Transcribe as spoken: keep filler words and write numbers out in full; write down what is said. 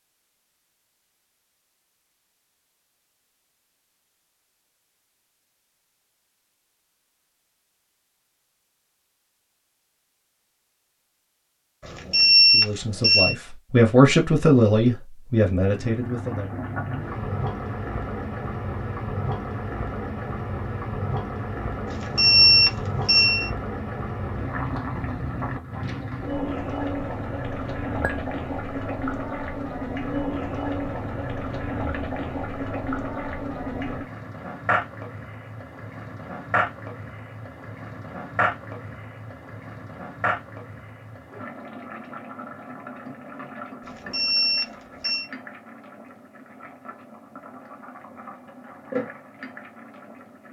Foolishness of life. We have worshipped with the lily. We have meditated with the lamb.